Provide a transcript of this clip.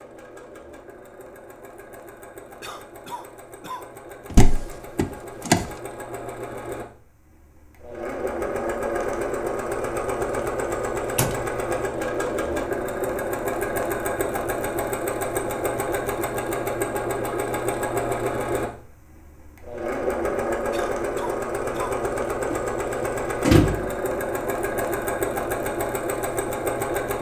(no speech)